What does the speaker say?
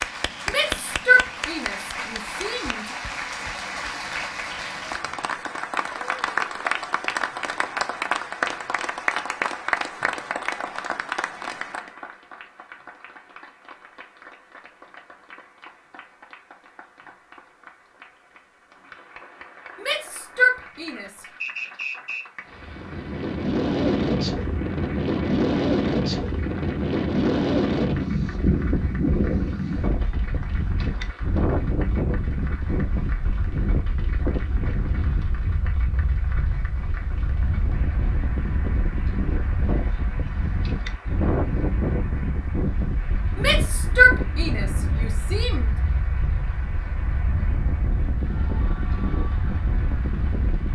Mr. Penis, you seemed... Mr. Penis. Mr. Penis, you seemed...